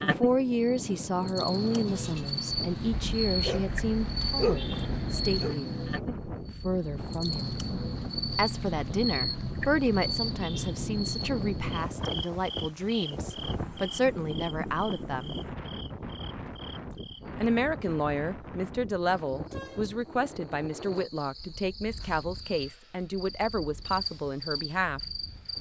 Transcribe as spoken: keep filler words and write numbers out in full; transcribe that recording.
For four years he saw her only in the summers, and each year she had seemed taller, statelier, further from him. As for that dinner, Bertie might sometimes have seen such a repast in delightful dreams, but certainly never out of them. An American lawyer, Mister de Leval, was requested by Mister Whitlock to take Miss Cavell's case and do whatever was possible in her behalf.